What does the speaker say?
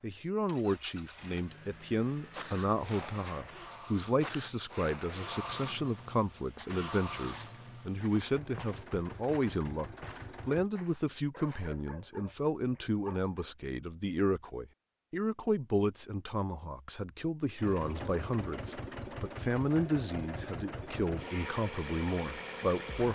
A Huron war chief named Etienne Anahopara, whose life is described as a succession of conflicts and adventures, and who is said to have been always in luck, landed with a few companions and fell into an ambuscade of the Iroquois. Iroquois bullets and tomahawks had killed the Hurons by hundreds, but famine and disease had killed incomparably more, about 400.